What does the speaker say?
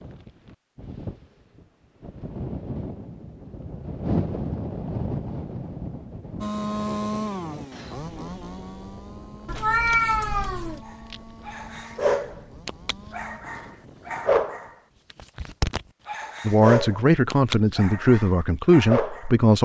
warrants a greater confidence in the truth of our conclusion because